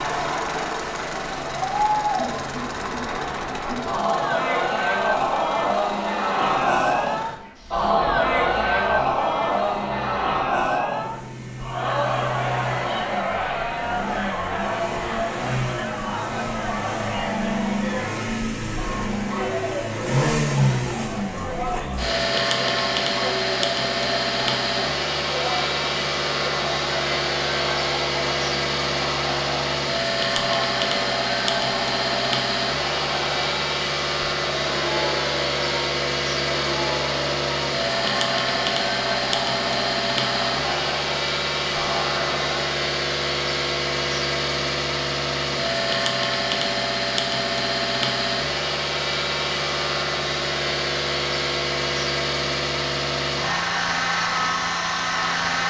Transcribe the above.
(no speech)